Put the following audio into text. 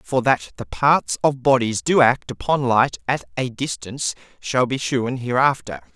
For that the parts of bodies do act upon light at a distance shall be shewn hereafter.